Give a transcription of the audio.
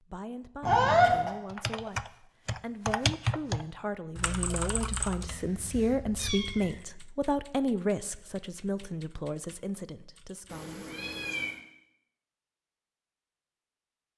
By and by came a once a wife, and very truly and heartily will he know where to find a sincere and sweet mate, without any risk such as Milton deplores as incident to scholars.